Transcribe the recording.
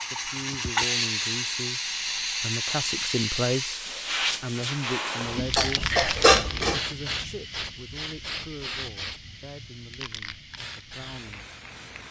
The pews are worn and greasy, and the cassocks in place, and the hymnbooks on the ledges. It is a ship with all its crew aboard, bed in the living, a drowning.